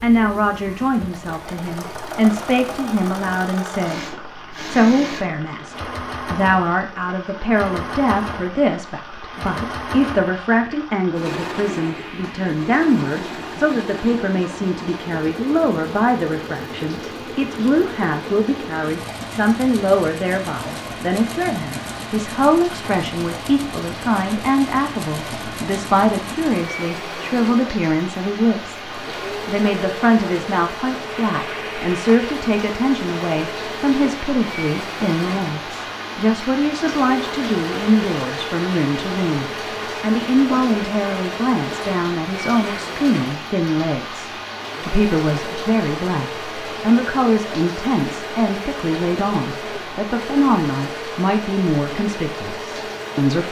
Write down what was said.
And now Roger joined himself to him, and spake to him aloud, and said, So, fair master, thou art out of the peril of death for this bout. But if the refracting angle of the prism be turned downward, so that the paper may seem to be carried lower by the refraction, its blue half will be carried something lower thereby than its red half. His whole expression was equally kind and affable, despite a curiously shriveled appearance of his lips. They made the front of his mouth quite flat, and served to take attention away from his pitifully thin legs. Just what he is obliged to do indoors from room to room, and he involuntarily glanced down at his own extremely thin legs. The paper was very black, and the colors intense and thickly laid on, that the phenomenon might be more conspicuous.